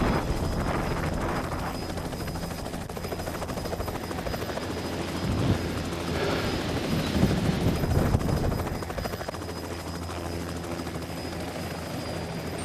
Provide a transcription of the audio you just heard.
(no speech)